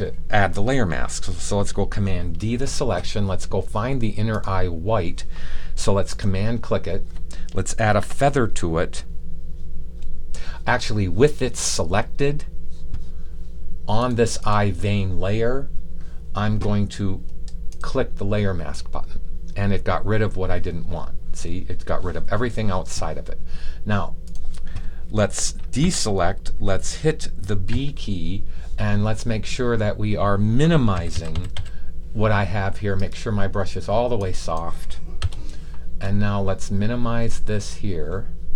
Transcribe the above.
add the layer mask. So let's go Command D the selection. Let's go find the inner eye white. So let's Command click it. Let's add a feather to it. Actually, with it selected on this eye vein layer, I'm going to click the layer mask button, and it got rid of what I didn't want. See, it got rid of everything outside of it. Now let's deselect, let's hit the B key, and let's make sure that we are minimizing what I have here. Make sure my brush is all the way soft. And now let's minimize this here.